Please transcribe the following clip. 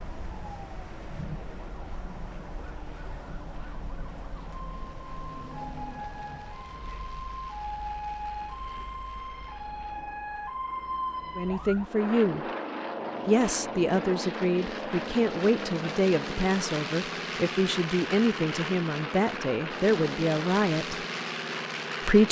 Anything for you. Yes, the others agreed. We can't wait till the day of the Passover. If we should do anything to him on that day, there would be a riot.